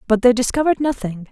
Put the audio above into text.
but they discovered nothing.